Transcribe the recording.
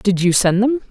Did you send them?